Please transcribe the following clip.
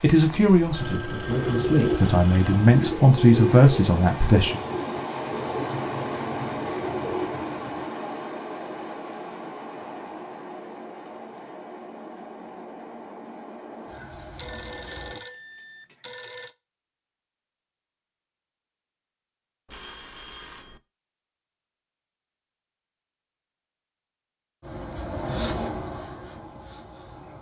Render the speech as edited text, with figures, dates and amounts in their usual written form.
It is a curiosity that brought me sleep that I made immense quantities of verses on that pedestrian.